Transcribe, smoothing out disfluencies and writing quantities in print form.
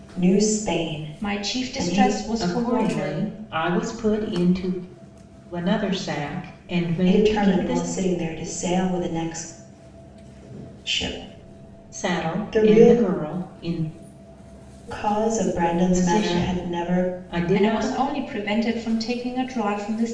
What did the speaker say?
New Spain. My chief distress was for water. I was put into another sack and made determined sitting there to sail with the next ship. Saddle the girl in cause of Brandon's manner had never. I was only prevented from taking a drive from the